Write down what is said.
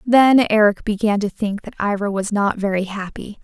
Then Eric began to think that Ira was not very happy.